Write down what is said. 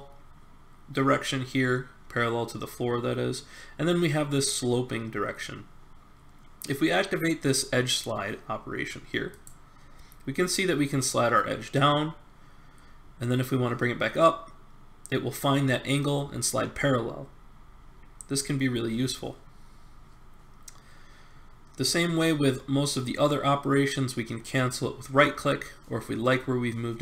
direction here, parallel to the floor that is, and then we have this sloping direction. If we activate this edge slide operation here, we can see that we can slide our edge down, and then if we want to bring it back up, it will find that angle and slide parallel. This can be really useful. The same way with most of the other operations, we can cancel it with right click, or if we like where we've moved